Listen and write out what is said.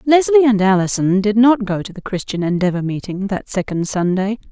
Leslie and Alison did not go to the Christian Endeavour meeting that second Sunday.